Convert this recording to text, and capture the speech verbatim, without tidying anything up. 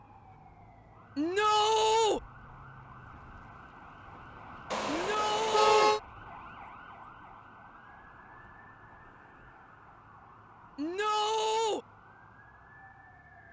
No! No! No!